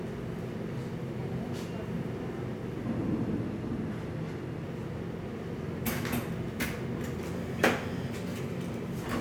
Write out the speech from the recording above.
(no speech)